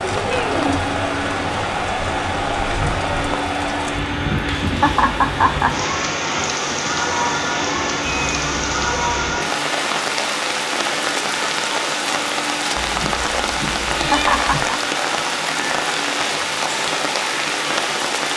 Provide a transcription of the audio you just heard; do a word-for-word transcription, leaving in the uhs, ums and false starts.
(no speech)